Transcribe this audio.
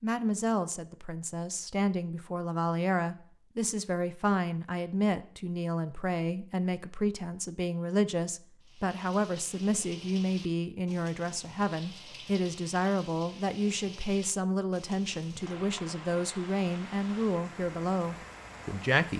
"Mademoiselle," said the princess, standing before La Valliere, "this is very fine, I admit, to kneel and pray, and make a pretense of being religious, but however submissive you may be in your address to heaven, it is desirable that you should pay some little attention to the wishes of those who reign and rule here below." "Good Jackie,